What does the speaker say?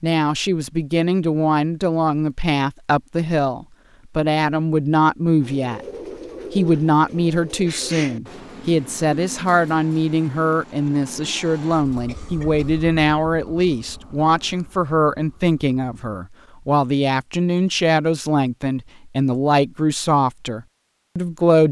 Now she was beginning to wind along the path up the hill, but Adam would not move yet. He would not meet her too soon. He had set his heart on meeting her in this assured loneliness. He waited an hour at least, watching for her and thinking of her, while the afternoon shadows lengthened and the light grew softer. It glowed